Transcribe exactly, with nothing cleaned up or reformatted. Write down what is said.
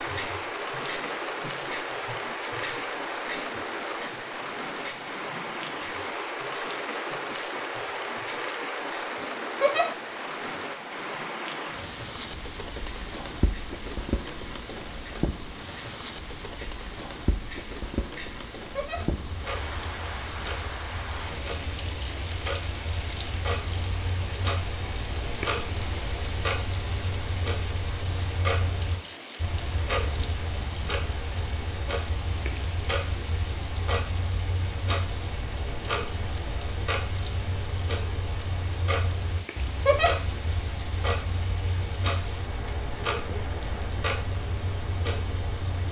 (no speech)